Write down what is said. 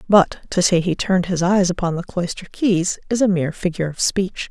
But to say he turned his eyes upon the cloister keys is a mere figure of speech.